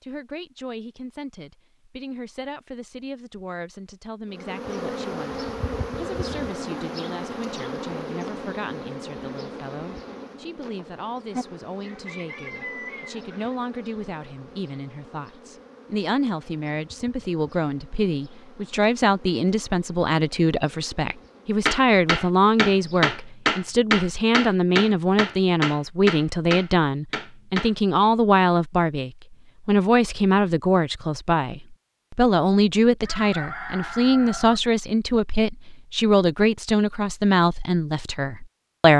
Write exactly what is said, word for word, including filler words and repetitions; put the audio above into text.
To her great joy he consented, bidding her set out for the city of the dwarves and to tell them exactly what she wanted. "Because of the service you did me last winter, which I have never forgotten," answered the little fellow. She believed that all this was owing to Jegu, that she could no longer do without him, even in her thoughts. In the unhealthy marriage, sympathy will grow into pity, which drives out the indispensable attitude of respect. He was tired with a long day's work, and stood with his hand on the mane of one of the animals, waiting till they had done, and thinking all the while of Barbaik, when a voice came out of the gorge close by. Bella only drew it the tighter, and flinging the sorceress into a pit, she rolled a great stone across the mouth and left her.